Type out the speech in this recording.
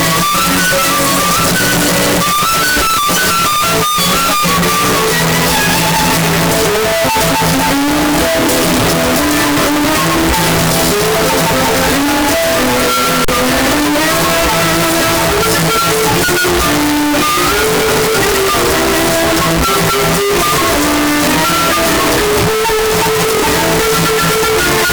(no speech)